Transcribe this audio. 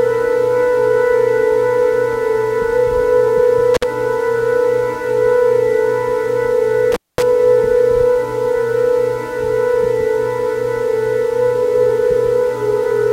(no speech)